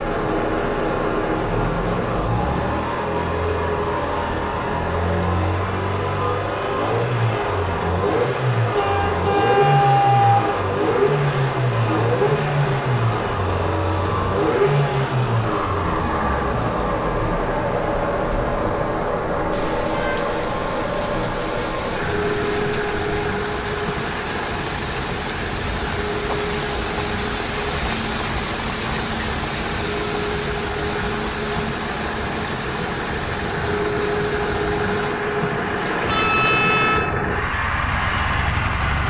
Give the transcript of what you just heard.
(no speech)